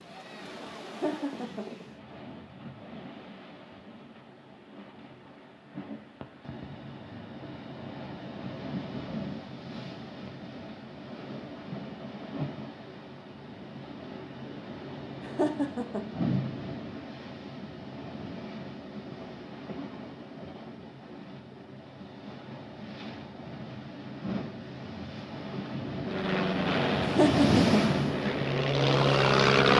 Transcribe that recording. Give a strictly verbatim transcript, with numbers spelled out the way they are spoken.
(no speech)